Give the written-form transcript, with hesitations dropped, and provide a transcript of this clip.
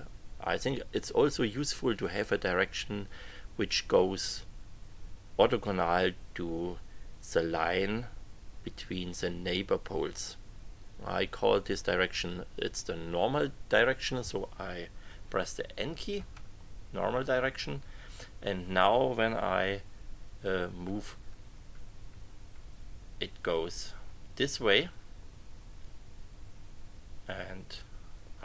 I think it's also useful to have a direction which goes orthogonal to the line between the neighbor poles. I call this direction, it's the normal direction, so I press the N key, normal direction, and now when I move, it goes this way, and